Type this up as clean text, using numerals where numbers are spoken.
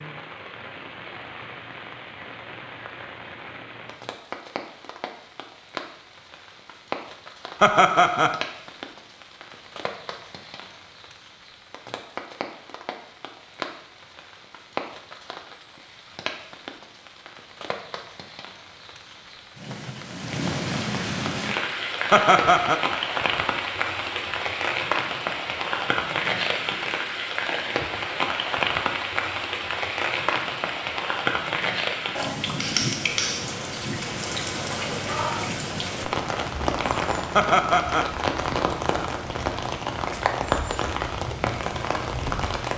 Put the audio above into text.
(no speech)